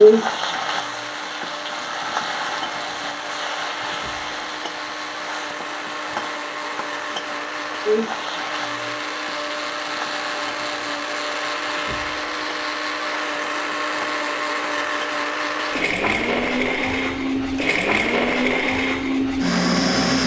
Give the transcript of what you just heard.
(no speech)